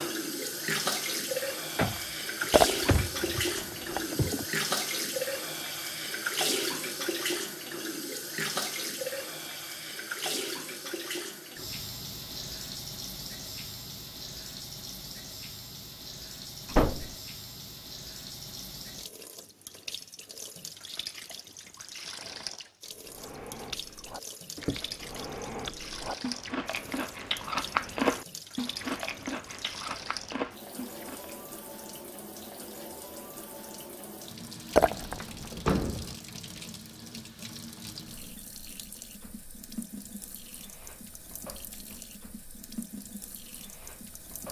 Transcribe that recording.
(no speech)